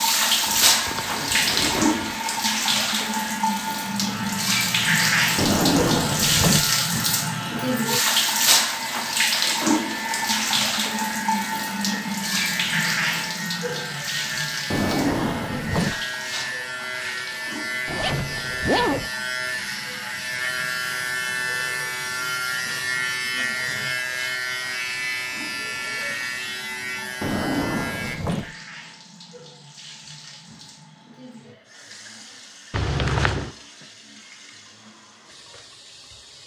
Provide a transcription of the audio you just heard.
(no speech)